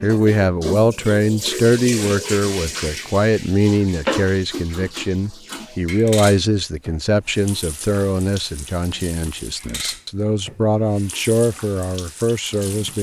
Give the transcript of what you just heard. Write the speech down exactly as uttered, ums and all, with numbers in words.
Here we have a well-trained, sturdy worker with a quiet meaning that carries conviction. He realizes the conceptions of thoroughness and conscientiousness. Those brought on shore for our first service